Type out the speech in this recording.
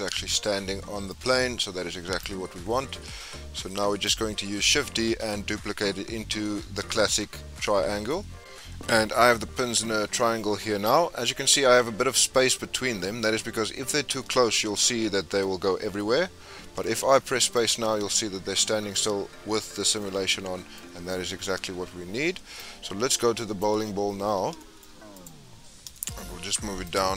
actually standing on the plane, so that is exactly what we want. So now we're just going to use Shift D and duplicate it into the classic triangle. And I have the pins in a triangle here now. As you can see, I have a bit of space between them. That is because if they're too close, you'll see that they will go everywhere. But if I press space now, you'll see that they're standing still with the simulation on, and that is exactly what we need. So let's go to the bowling ball now. And we'll just move it down